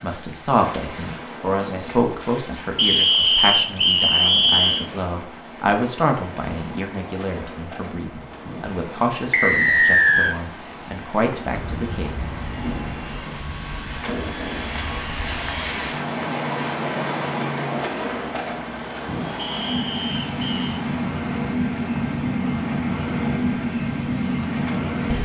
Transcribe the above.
must have sobbed, I think, for as I spoke close at her ear, with passionately dying eyes of love, I was startled by an irregularity in her breathing, and with cautious hurry shut the door, and quite back to the cave.